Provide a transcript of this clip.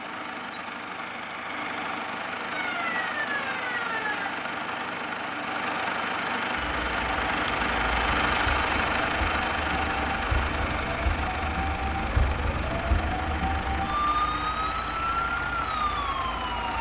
(no speech)